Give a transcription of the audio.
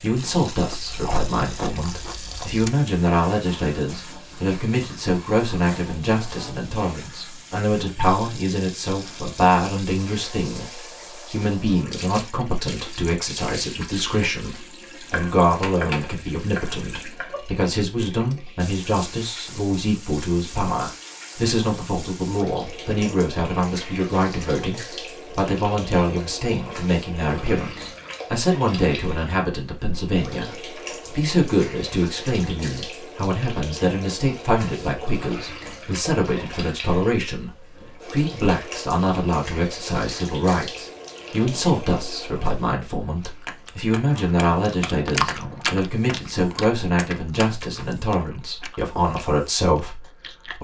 You insult us, replied my informant, if you imagine that our legislators would have committed so gross an act of injustice and intolerance. Unlimited power is in itself a bad and dangerous thing. Human beings are not competent to exercise it with discretion, and God alone can be omnipotent, because his wisdom and his justice are always equal to his power. This is not the fault of the law. The Negroes have an undisputed right to voting, but they voluntarily abstain from making their appearance. I said one day to an inhabitant of Pennsylvania, "Be so good as to explain to me how it happens that in a state founded by Quakers, is celebrated for its toleration, freed blacks are not allowed to exercise civil rights." "You insult us," replied my informant, "if you imagine that our legislators would have committed so gross an act of injustice and intolerance. You have honor for itself.